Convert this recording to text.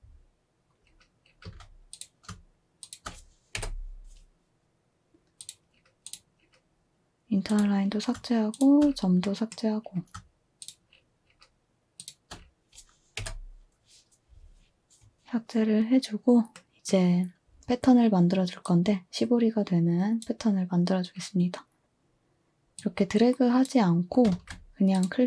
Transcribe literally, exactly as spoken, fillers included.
인터널 라인도 삭제하고 점도 삭제하고 삭제를 해주고 이제 패턴을 만들어 줄 건데 시보리가 되는 패턴을 만들어 주겠습니다. 이렇게 드래그 하지 않고 그냥 클릭